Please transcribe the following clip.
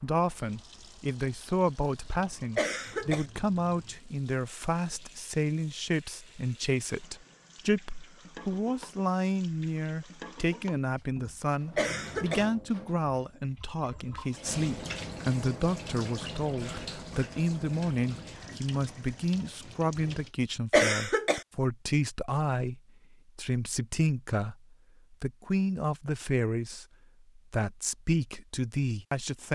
And often, if they saw a boat passing, they would come out in their fast-sailing ships and chase it. Jip, who was lying near, taking a nap in the sun, began to growl and talk in his sleep, and the doctor was told that in the morning he must begin scrubbing the kitchen floor. For teased I, Trimsitinka, the queen of the fairies that speak to thee, I should say.